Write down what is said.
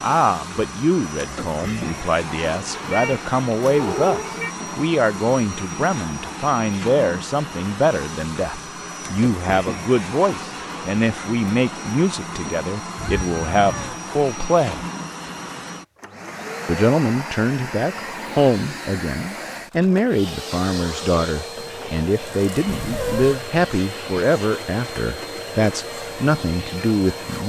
"Ah, but you, Redcomb," replied the ass, "rather come away with us. We are going to Bremen to find there something better than death. You have a good voice, and if we make music together, it will have full play." The gentleman turned back home again and married the farmer's daughter, and if they didn't live happy forever after, that's nothing to do with